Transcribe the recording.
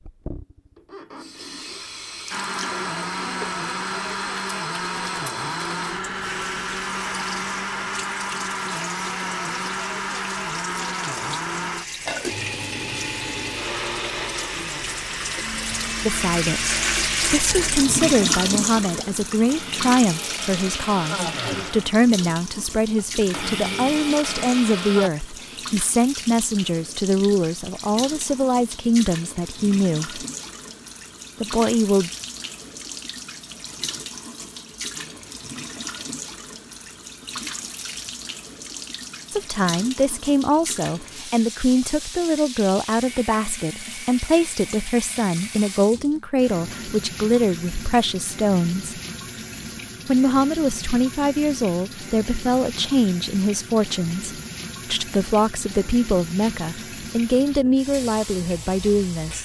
Beside it, this was considered by Muhammad as a great triumph for his cause. Determined now to spread his faith to the uttermost ends of the earth, he sent messengers to the rulers of all the civilized kingdoms that he knew. The boy will... Of time, this came also, and the queen took the little girl out of the basket and placed it with her son in a golden cradle which glittered with precious stones. When Muhammad was 25 years old, there befell a change in his fortunes. He reached the flocks of the people of Mecca and gained a meager livelihood by doing this.